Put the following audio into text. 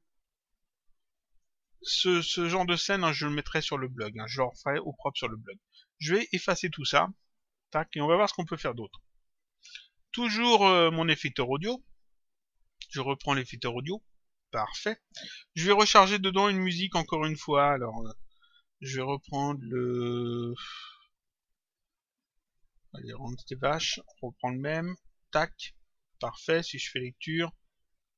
Ce genre de scène, hein, je le mettrai sur le blog. Hein, je le referai au propre sur le blog. Je vais effacer tout ça. Tac, et on va voir ce qu'on peut faire d'autre. Toujours mon effecteur audio. Je reprends l'effecteur audio. Parfait. Je vais recharger dedans une musique encore une fois. Alors, je vais reprendre le... Allez, rentre tes vaches. On reprend le même. Tac. Parfait. Si je fais lecture.